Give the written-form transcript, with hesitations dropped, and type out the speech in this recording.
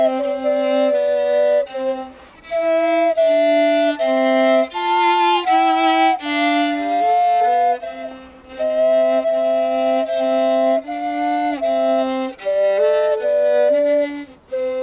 (no speech)